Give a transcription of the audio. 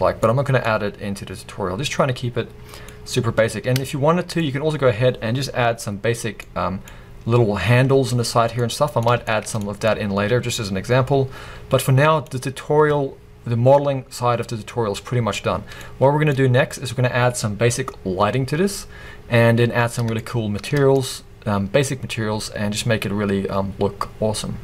but I'm not going to add it into the tutorial. Just trying to keep it super basic. And if you wanted to, you can also go ahead and just add some basic little handles on the side here and stuff. I might add some of that in later, just as an example. But for now, the tutorial, the modeling side of the tutorial is pretty much done. What we're going to do next is we're going to add some basic lighting to this, and then add some really cool materials, basic materials, and just make it really look awesome.